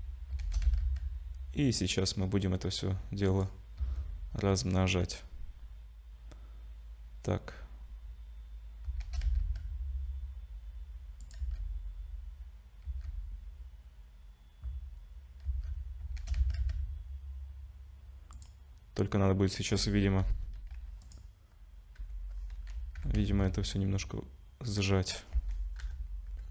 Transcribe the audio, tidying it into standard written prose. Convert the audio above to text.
И сейчас мы будем это все дело размножать. Так. Только надо будет сейчас, видимо, это все немножко сжать.